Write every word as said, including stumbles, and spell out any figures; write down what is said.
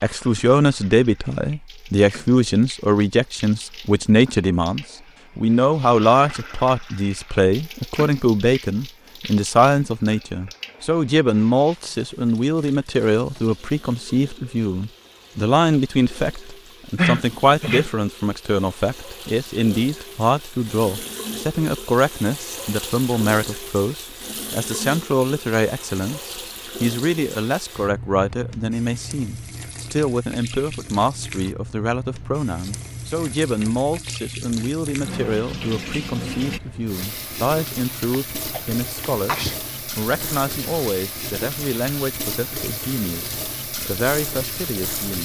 Exclusiones debitae, the exclusions or rejections which nature demands, we know how large a part these play, according to Bacon, in the science of nature. So Gibbon molds his unwieldy material to a preconceived view. The line between fact and something quite different from external fact is indeed hard to draw, setting up correctness, that humble merit of prose, as the central literary excellence. He is really a less correct writer than he may seem, still with an imperfect mastery of the relative pronoun. So Gibbon molds his unwieldy material to a preconceived view, lies in truth in his scholars, recognizing always that every language possesses a genius, a very fastidious genius.